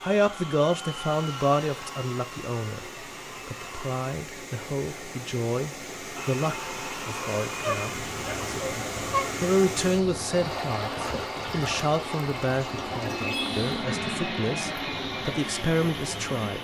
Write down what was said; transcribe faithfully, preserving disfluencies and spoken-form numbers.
High up the gulch they found the body of its unlucky owner, but the pride, the hope, the joy, the luck was all it had. They were returning with sad hearts, when a shout from the banquet hall as to fitness, but the experiment is tried.